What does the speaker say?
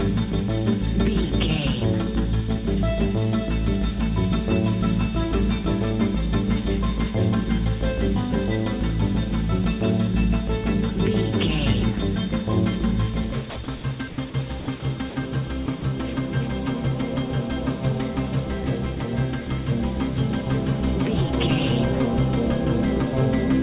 (no speech)